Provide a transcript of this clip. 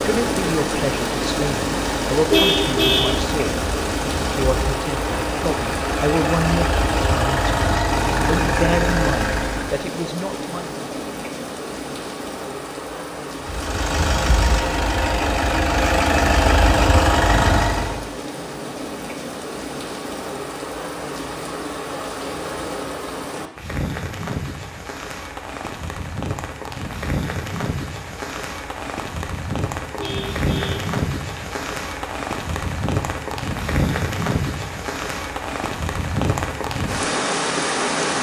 Should it be your pleasure to slay me, I will punish you with my sword. If you are content to flog me, I will run naked to the mountains. Only bear in mind that it was not my